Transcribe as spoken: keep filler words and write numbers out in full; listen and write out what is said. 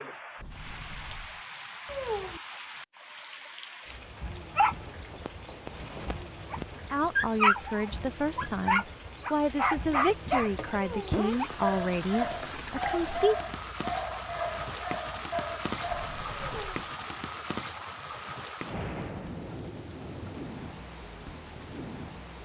Out all your courage the first time. Why, this is a victory, cried the king, all radiant. A complete